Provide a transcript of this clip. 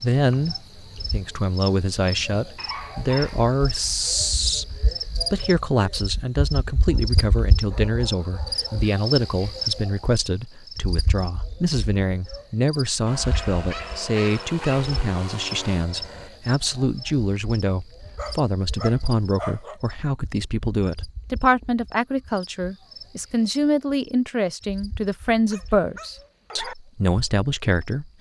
Then, thinks Twemlow with his eyes shut, there are but here collapses and does not completely recover until dinner is over. The analytical has been requested to withdraw. Mrs. Veneering never saw such velvet, say 2,000 pounds as she stands. Absolute jeweler's window. Father must have been a pawnbroker, or how could these people do it? Department of Agriculture is consumedly interesting to the friends of birds. No established character,